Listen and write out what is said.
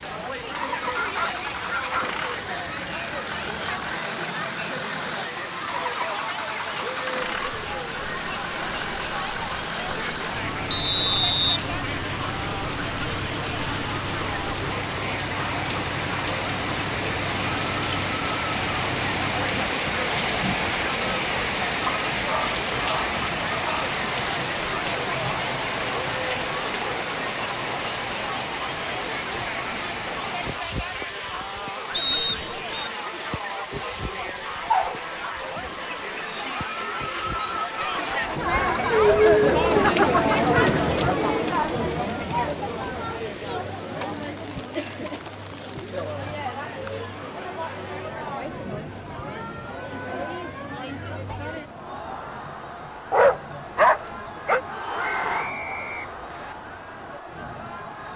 (no speech)